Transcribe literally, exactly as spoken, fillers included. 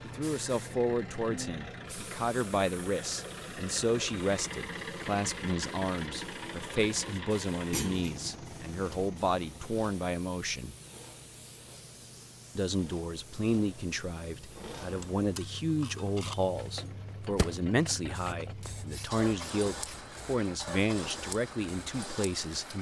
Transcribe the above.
She threw herself forward towards him. He caught her by the wrists, and so she rested, clasped in his arms, her face and bosom on his knees, and her whole body torn by emotion. A dozen doors plainly contrived out of one of the huge old halls, for it was immensely high, and the tarnished gilt cornice vanished directly in two places